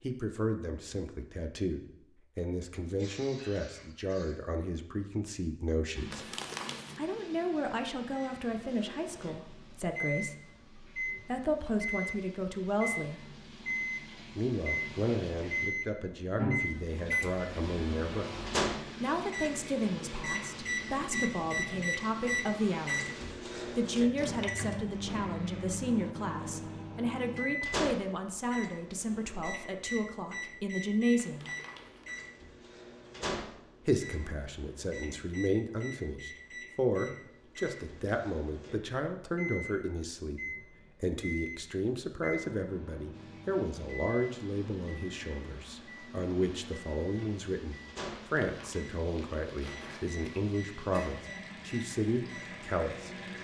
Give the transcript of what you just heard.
He preferred them simply tattooed, and this conventional dress jarred on his preconceived notions. I don't know where I shall go after I finish high school, said Grace. Ethel Post wants me to go to Wellesley. Meanwhile, Gwen and Anne looked up a geography they had brought among their books. Now that Thanksgiving was past, basketball became the topic of the hour. The juniors had accepted the challenge of the senior class and had agreed to play them on Saturday, December 12th at 2 o'clock in the gymnasium. His compassionate sentence remained unfinished, for, just at that moment, the child turned over in his sleep, and to the extreme surprise of everybody, there was a large label on his shoulders, on which the following was written. France, said Colin quietly, is an English province. Chief city, Calais.